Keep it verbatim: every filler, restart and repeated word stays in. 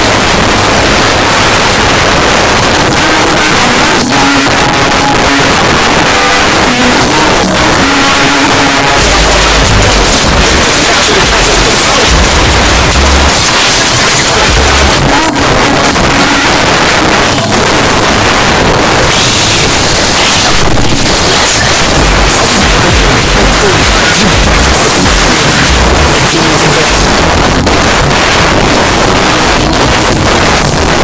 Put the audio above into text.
(no speech)